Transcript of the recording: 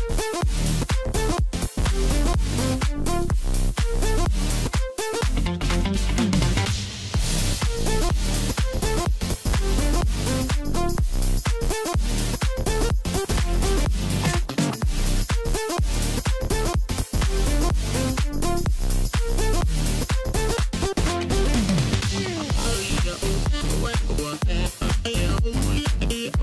(no speech)